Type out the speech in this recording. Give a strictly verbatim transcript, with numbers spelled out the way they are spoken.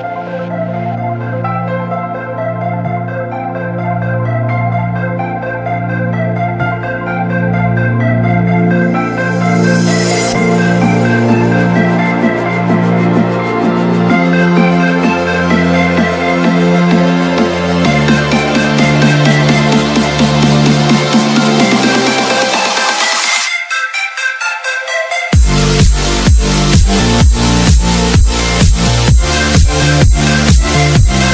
(no speech)